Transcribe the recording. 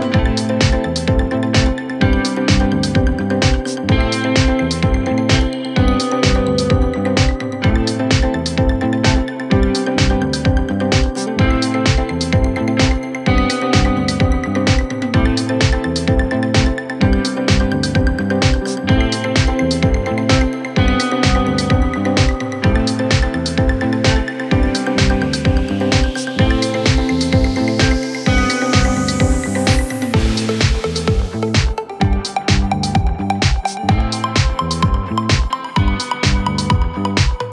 (no speech)